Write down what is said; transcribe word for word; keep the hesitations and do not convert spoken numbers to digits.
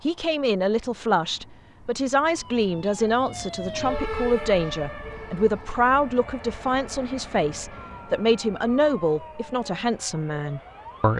He came in a little flushed, but his eyes gleamed as in answer to the trumpet call of danger, and with a proud look of defiance on his face that made him a noble, if not a handsome man.